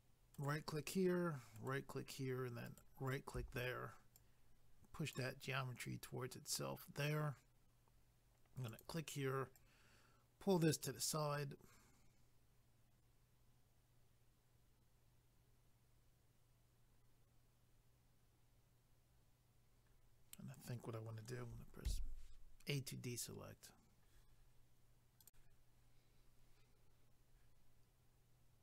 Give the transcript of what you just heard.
right click here, and then right click there. Push that geometry towards itself there. I'm going to click here, pull this to the side. And I think what I want to do, I'm going to press A to deselect.